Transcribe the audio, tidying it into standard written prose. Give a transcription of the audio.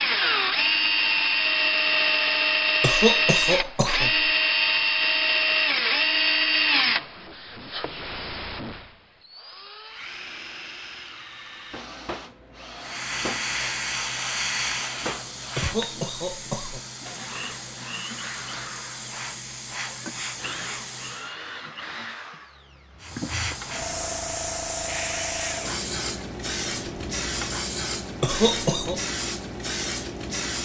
(no speech)